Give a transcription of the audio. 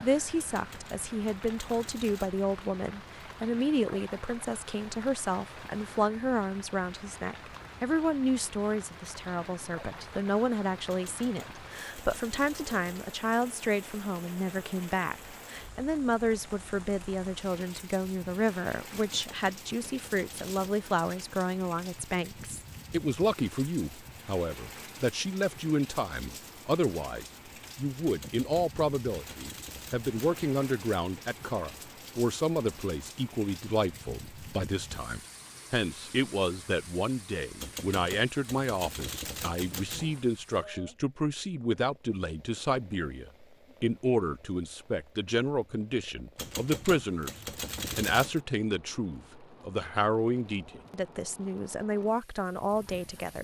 This he sucked, as he had been told to do by the old woman, and immediately the princess came to herself and flung her arms round his neck. Everyone knew stories of this terrible serpent, though no one had actually seen it, but from time to time a child strayed from home and never came back, and then mothers would forbid the other children to go near the river, which had juicy fruits and lovely flowers growing along its banks. It was lucky for you, however, that she left you in time. Otherwise, you would, in all probability, have been working underground at Kara, or some other place equally delightful by this time. Hence, it was that one day, when I entered my office, I received instructions to proceed without delay to Siberia, in order to inspect the general condition of the prisoners and ascertain the truth of the harrowing detail. At this news, and they walked on all day together,